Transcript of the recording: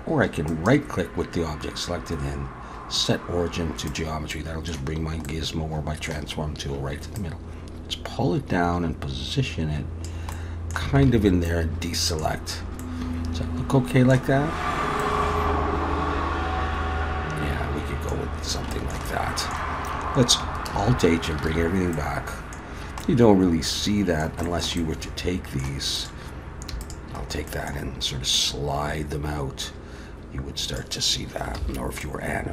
Or I can right click with the object selected and set origin to geometry. That'll just bring my gizmo or my transform tool right to the middle. Let's pull it down and position it kind of in there and deselect. Does that look okay like that? Yeah, we could go with something like that. Let's Alt-H and bring everything back. You don't really see that unless you were to take these. I'll take that and sort of slide them out. You would start to see that, or if you were animating.